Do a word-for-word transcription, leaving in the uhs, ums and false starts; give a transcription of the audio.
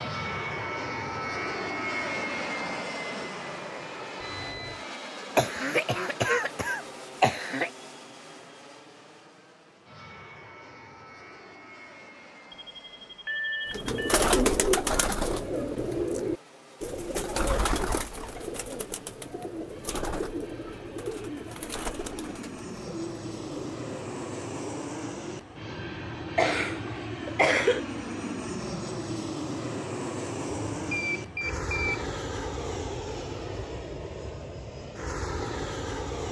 (no speech)